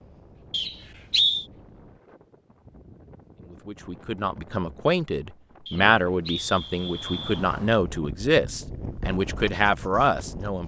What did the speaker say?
with which we could not become acquainted, matter would be something which we could not know to exist, and which could have for us no